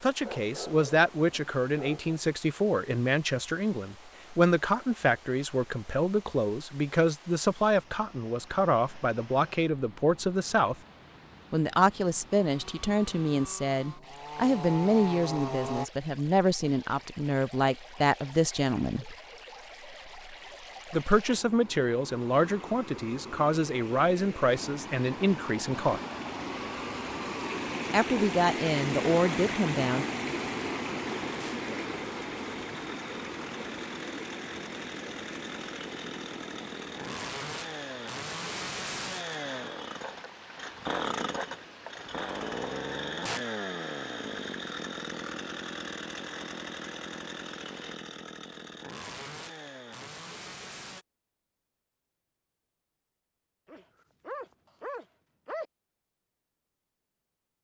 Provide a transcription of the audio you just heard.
Such a case was that which occurred in 1864 in Manchester, England, when the cotton factories were compelled to close because the supply of cotton was cut off by the blockade of the ports of the South. When the oculist finished, he turned to me and said, "I have been many years in the business, but have never seen an optic nerve like that of this gentleman." The purchase of materials in larger quantities causes a rise in prices and an increase in cost. After we got in, the ore did come down.